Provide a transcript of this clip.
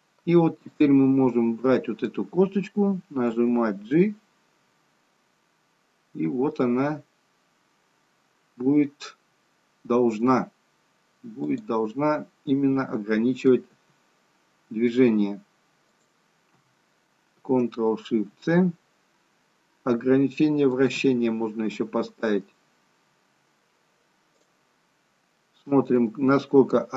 И вот теперь мы можем брать вот эту косточку, нажимать G. И вот она должна именно ограничивать движение. Ctrl-Shift-C. Ограничение вращения можно еще поставить. Смотрим, насколько